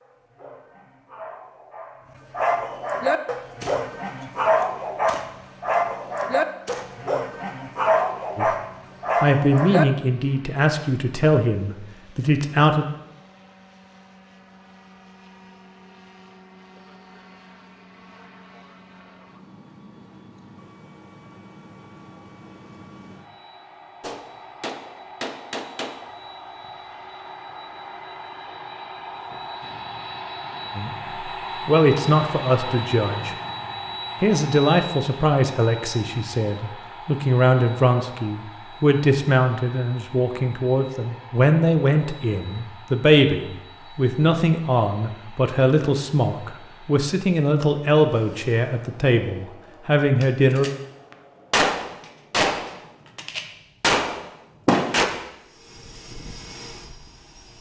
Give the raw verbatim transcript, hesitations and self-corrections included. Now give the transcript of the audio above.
Lướt. Lướt. I have been meaning indeed to ask you to tell him that it's out of... Well, it's not for us to judge. Here's a delightful surprise, Alexei, she said, looking around at Vronsky, who had dismounted and was walking towards them. When they went in, the baby, with nothing on but her little smock, was sitting in a little elbow chair at the table, having her dinner.